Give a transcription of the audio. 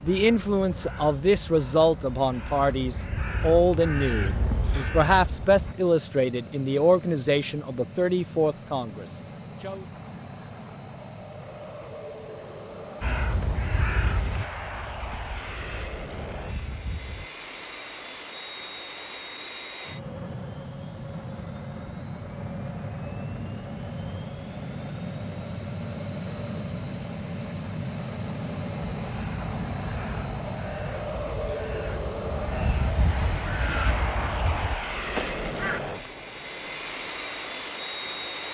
The influence of this result upon parties, old and new, is perhaps best illustrated in the organization of the 34th Congress.